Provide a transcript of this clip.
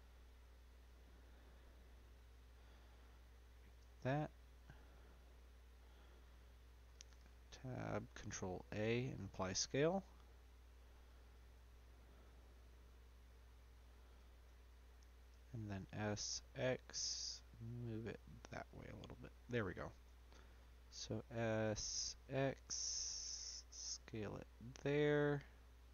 that. Tab, Control A, and apply scale. And then SX, move it that way a little bit. There we go. So SX, scale it there.